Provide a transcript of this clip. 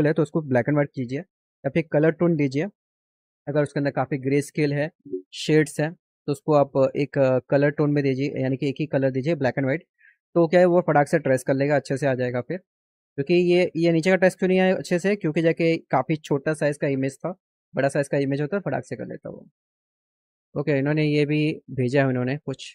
है तो उसको ब्लैक एंड व्हाइट कीजिए या फिर कलर टोन दीजिए। अगर उसके अंदर काफ़ी ग्रे स्केल है, शेड्स है, तो उसको आप एक कलर टोन में दीजिए, यानी कि एक ही कलर दीजिए ब्लैक एंड व्हाइट। तो क्या है वो फटाक से ट्रेस कर लेगा, अच्छे से आ जाएगा फिर। क्योंकि ये नीचे का ट्रेस क्यों नहीं आया अच्छे से, क्योंकि जाके काफ़ी छोटा साइज़ का इमेज था, बड़ा साइज़ का इमेज होता है फटाक से कर लेता वो। ओके, इन्होंने ये भी भेजा है उन्होंने कुछ